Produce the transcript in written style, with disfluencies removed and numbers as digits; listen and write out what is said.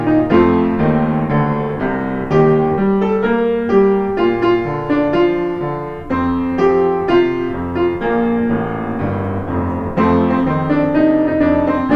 (no speech)